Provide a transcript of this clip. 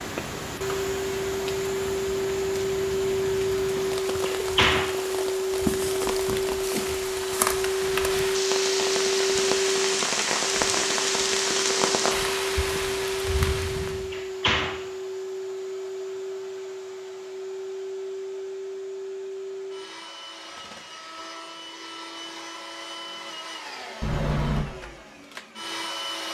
(no speech)